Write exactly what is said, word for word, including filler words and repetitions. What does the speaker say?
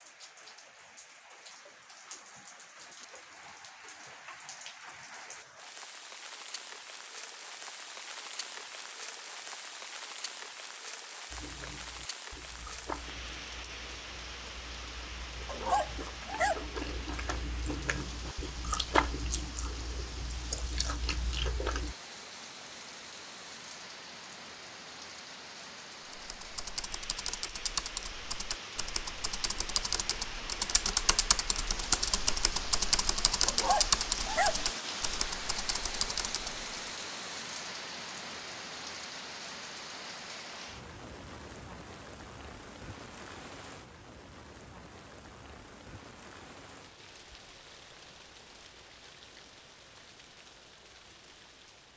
(no speech)